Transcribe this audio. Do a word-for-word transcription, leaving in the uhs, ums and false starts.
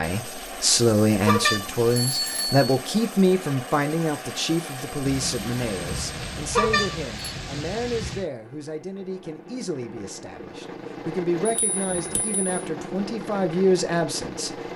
slowly answered Torrens. That will keep me from finding out the chief of the police at Menaeus and saying to him, a man is there whose identity can easily be established, who can be recognized even after twenty-five years' absence,